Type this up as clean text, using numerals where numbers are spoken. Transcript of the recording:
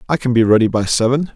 I can be ready by 7.